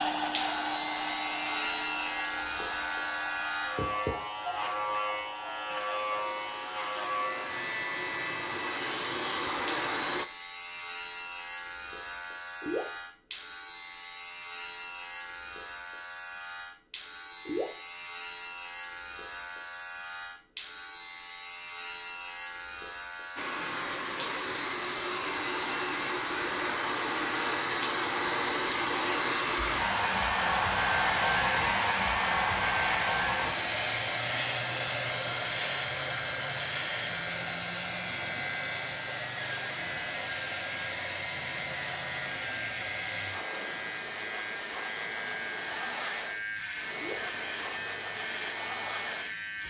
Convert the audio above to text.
(no speech)